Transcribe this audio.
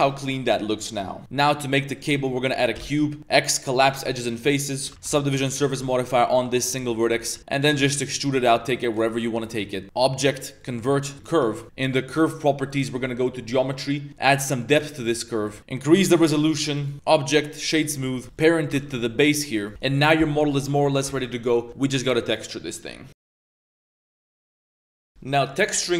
how clean that looks now. Now to make the cable, we're going to add a cube, X, collapse edges and faces, subdivision surface modifier on this single vertex, and then just extrude it out, take it wherever you want to take it. Object, convert, curve. In the curve properties, we're going to go to geometry, add some depth to this curve, increase the resolution, object, shade smooth, parent it to the base here, and now your model is more or less ready to go. We just got to texture this thing. Now texturing